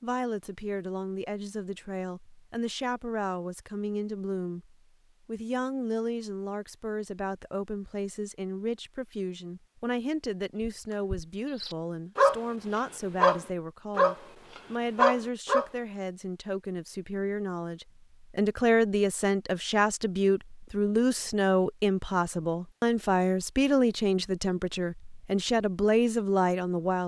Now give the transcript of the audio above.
Violets appeared along the edges of the trail, and the chaparral was coming into bloom, with young lilies and larkspurs about the open places in rich profusion. When I hinted that new snow was beautiful and storms not so bad as they were called, my advisors shook their heads in token of superior knowledge and declared the ascent of Shasta Butte through loose snow impossible. Pine fires speedily changed the temperature and shed a blaze of light on the wild